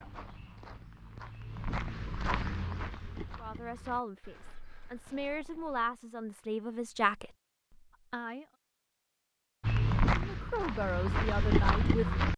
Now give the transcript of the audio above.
Father a solemn face, and smears of molasses on the sleeve of his jacket. I the crow burrows the other night with